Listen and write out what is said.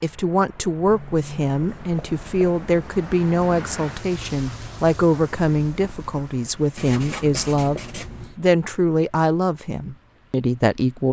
if to want to work with him and to feel there could be no exaltation like overcoming difficulties with him is love, then truly I love him. That equal